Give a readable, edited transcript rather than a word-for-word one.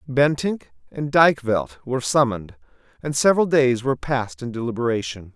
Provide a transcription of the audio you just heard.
Bentinck and Dykvelt were summoned, and several days were passed in deliberation.